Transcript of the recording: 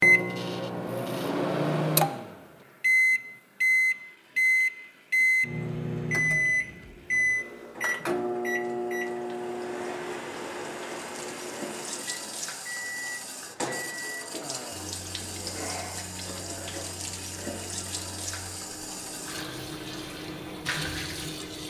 (no speech)